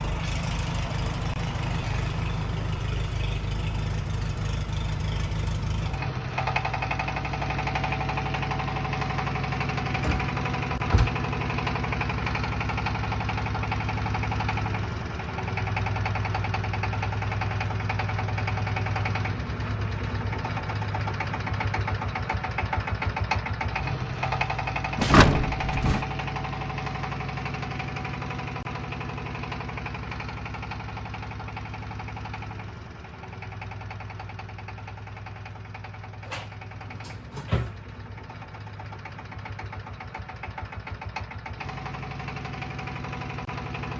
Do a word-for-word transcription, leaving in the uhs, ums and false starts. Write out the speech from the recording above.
(no speech)